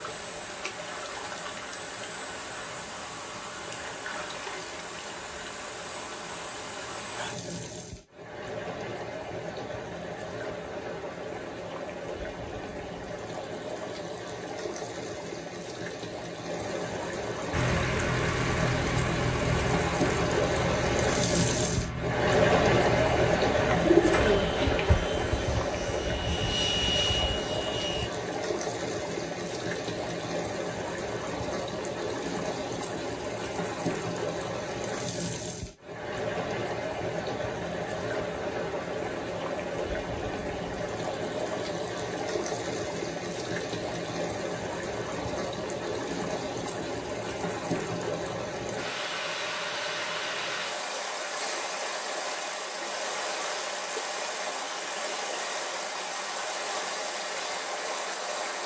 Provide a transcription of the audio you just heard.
(no speech)